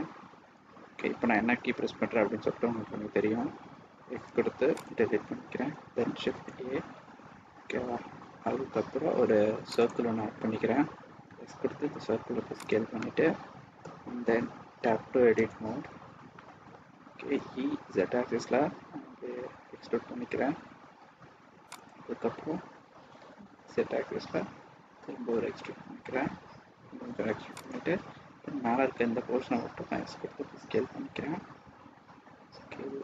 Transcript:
Okay, இப்போ நான் என்ன கீ ப்ரெஸ் பண்ணுறேன் அப்படின்னு சொல்லிட்டு உங்களுக்கு தெரியும். எஃப் கொடுத்து டெலிட் பண்ணிக்கிறேன். தென் ஷிஃப்ட் ஏ. ஓகேவா, அதுக்கப்புறம் ஒரு சர்க்கிள் ஒன்று ஆட் பண்ணிக்கிறேன். எஸ் கொடுத்து இந்த சர்க்கிளுக்கு ஸ்கேல் பண்ணிவிட்டு தென் tape to edit mode. Okay, Z ஆக்சிஸில் extrude பண்ணிக்கிறேன். அதுக்கப்புறம் Z ஆக்சிஸில் திரும்ப ஒரு எக்ஸ்ட்ரூட் பண்ணிக்கிறேன். கொஞ்சம் எக்ஸ்ட்ரூட் பண்ணிவிட்டு மேலே இருக்க இந்த போர்ஷனை மட்டும் நான் எஸ் கொடுத்து ஸ்கேல் பண்ணிக்கிறேன். ஸ்கேல்